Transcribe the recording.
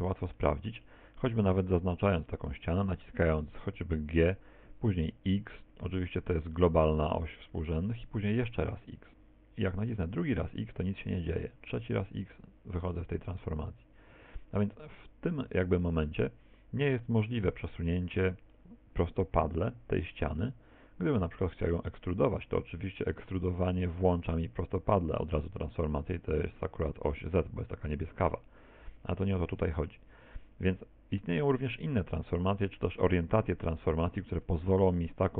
łatwo sprawdzić, choćby nawet zaznaczając taką ścianę, naciskając chociażby G, później X, oczywiście to jest globalna oś współrzędnych i później jeszcze raz X. I jak nacisnę drugi raz X, to nic się nie dzieje. Trzeci raz X, wychodzę z tej transformacji. A więc w tym jakby momencie nie jest możliwe przesunięcie prostopadle tej ściany. Gdybym na przykład chciał ją ekstrudować, to oczywiście ekstrudowanie włącza mi prostopadle od razu transformację i to jest akurat oś Z, bo jest taka niebieskawa. A to nie o to tutaj chodzi. Więc istnieją również inne transformacje, czy też orientacje transformacji, które pozwolą mi z taką